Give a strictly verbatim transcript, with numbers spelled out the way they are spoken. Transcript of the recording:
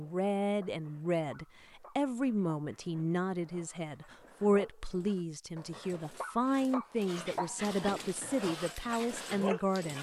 red and red. Every moment he nodded his head, for it pleased him to hear the fine things that were said about the city, the palace, and the garden.